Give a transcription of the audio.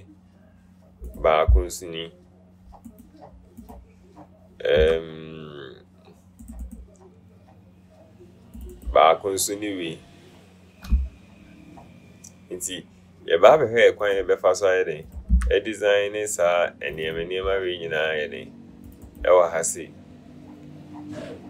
baako sini baako sini we nti ye ba be hwe kwan ye be fa so aye den e design is enema we nyina aye den e wa hase